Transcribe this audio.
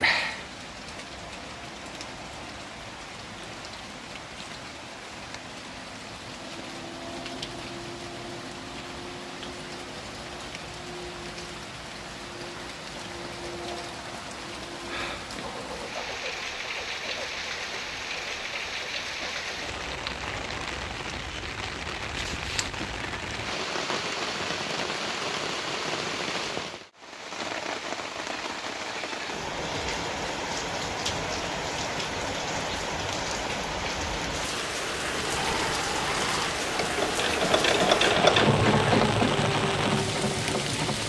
(no speech)